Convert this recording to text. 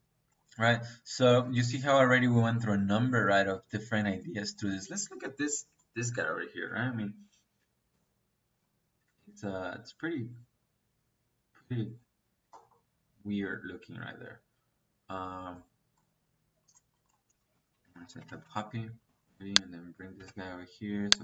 right? So you see how already we went through a number, right, of different ideas to this. Let's look at this guy over here, right? I mean, it's pretty weird looking right there. Set the puppy, and then bring this guy over here. So